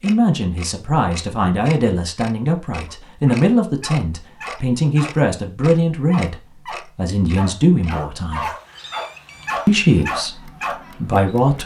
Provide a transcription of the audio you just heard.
Imagine his surprise to find Ayodele standing upright in the middle of the tent, painting his breast a brilliant red, as Indians do in wartime. She is, by what